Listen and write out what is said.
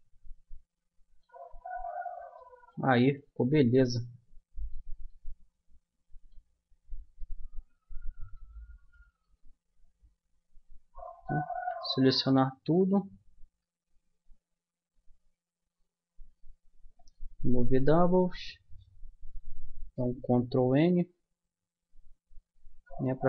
Aí, ficou beleza. Selecionar tudo. Remover doubles. Então, Ctrl N.